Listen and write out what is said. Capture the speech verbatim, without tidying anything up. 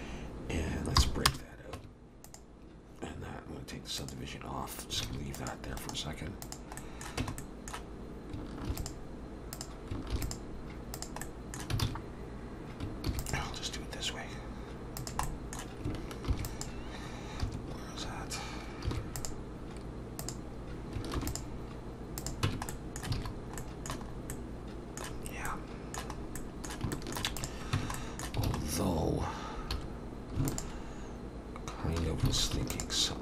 And let's break that out. And that, I'm going to take the subdivision off, so leave that there for a second. I'll just do it this way. Where is that? Yeah. Although, kind of was thinking something.